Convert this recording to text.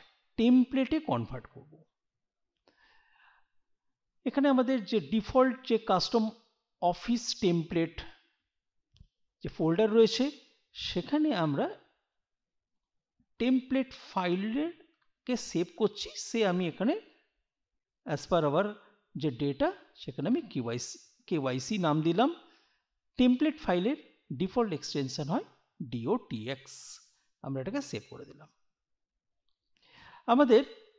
টেমপ্লেটে convert করব। এখানে আমাদের যে ডিফল্ট যে কাস্টম অফিস টেমপ্লেট যে ফোল্ডার রয়েছে সেখানে আমরা টেমপ্লেট ফাইলকে সেভ করছি। আমি এখানে অ্যাজ পার আওয়ার যে ডেটা সেখানে আমি কেওয়াইসি নাম দিলাম। টেমপ্লেট ফাইলের ডিফল্ট এক্সটেনশন হয় DOTX, আমরা এটাকে সেভ করে দিলাম। আমাদের